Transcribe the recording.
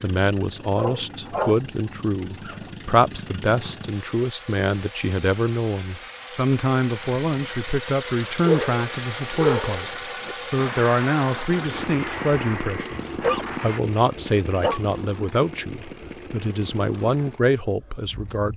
The man was honest, good, and true, perhaps the best and truest man that she had ever known. Sometime before lunch, we picked up the return track of the supporting part, so that there are now 3 distinct sledge impressions. I will not say that I cannot live without you, but it is my one great hope as regards